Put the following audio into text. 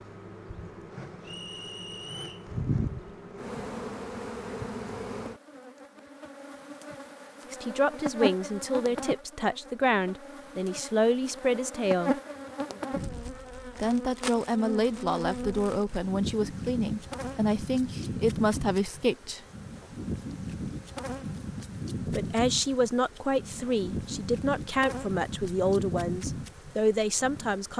He dropped his wings until their tips touched the ground. Then he slowly spread his tail. Then that girl Emma Laidlaw left the door open when she was cleaning, and I think it must have escaped. But as she was not quite 3, she did not count for much with the older ones, though they sometimes